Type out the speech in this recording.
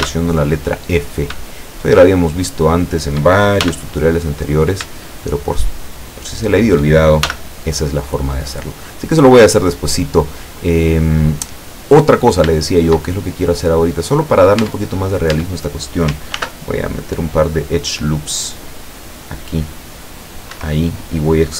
presionando la letra F. Esto ya lo habíamos visto antes en varios tutoriales anteriores, pero por si se le había olvidado, esa es la forma de hacerlo. Así que eso lo voy a hacer despuesito. Otra cosa le decía yo, que es lo que quiero hacer ahorita, solo para darle un poquito más de realismo a esta cuestión. Voy a meter un par de edge loops aquí, ahí, y voy a